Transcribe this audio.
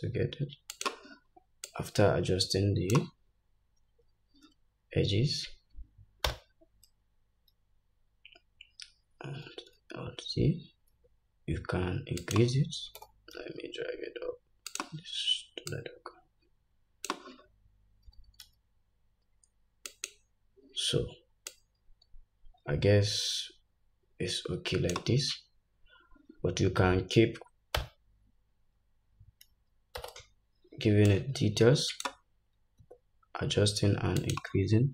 to get it. After adjusting the edges, and see, you can increase it. Let me drag it up just to let it go. So I guess it's okay like this, but you can keep giving it details, adjusting and increasing.